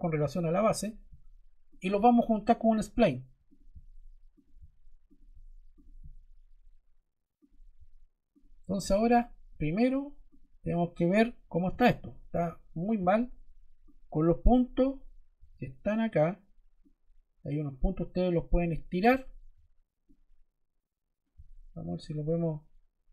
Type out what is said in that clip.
con relación a la base y lo vamos a juntar con un spline. Entonces ahora primero tenemos que ver cómo está esto. Está muy mal con los puntos que están acá. Hay unos puntos, ustedes los pueden estirar. Vamos a ver si lo podemos